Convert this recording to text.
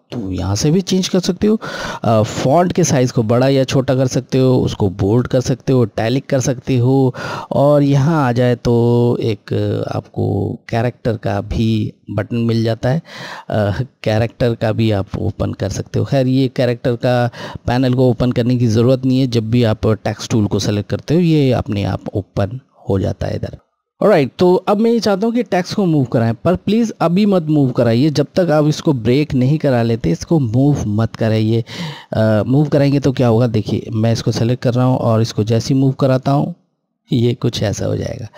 तो यहाँ से भी चेंज कर सकते हो। फॉन्ट के साइज़ को बड़ा या छोटा कर सकते हो, उसको बोल्ड कर सकते हो, टैलिक कर सकते हो। और यहाँ आ जाए तो एक आपको कैरेक्टर का भी बटन मिल जाता है, कैरेक्टर का भी आप ओपन कर सकते हो। खैर ये कैरेक्टर का पैनल को ओपन करने की ज़रूरत नहीं है, जब भी आप टेक्स्ट टूल को सेलेक्ट करते हो ये अपने आप ओपन हो जाता है इधर। ऑलराइट, तो अब मैं ये चाहता हूँ कि टेक्स्ट को मूव कराएं, पर प्लीज़ अभी मत मूव कराइए जब तक आप इसको ब्रेक नहीं करा लेते। इसको मूव मत कराइए, मूव कराएंगे तो क्या होगा देखिए, मैं इसको सेलेक्ट कर रहा हूँ और इसको जैसे ही मूव कराता हूँ ये कुछ ऐसा हो जाएगा।